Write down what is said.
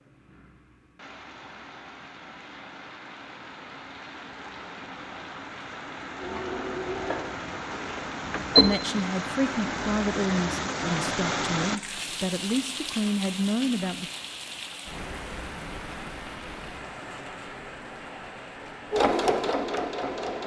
And that she had frequent private audiences in Stratford, that at least the Queen had known about the...